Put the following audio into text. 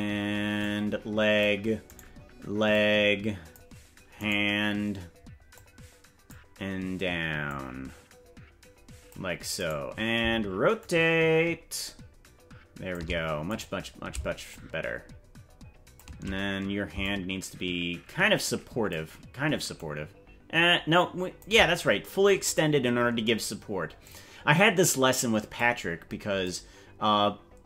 and leg, hand, and down. Like so. And rotate. There we go. Much better. And then your hand needs to be kind of supportive. No, yeah, that's right. Fully extended in order to give support. I had this lesson with Patrick because